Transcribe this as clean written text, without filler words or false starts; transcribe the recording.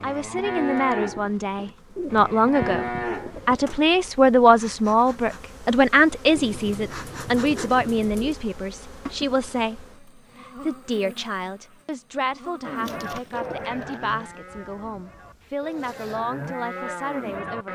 I was sitting in the meadows one day, not long ago, at a place where there was a small brook, and when Aunt Izzy sees it and reads about me in the newspapers, she will say, "The dear child, it was dreadful to have to pick up the empty baskets and go home, feeling that the long, delightful Saturday was over."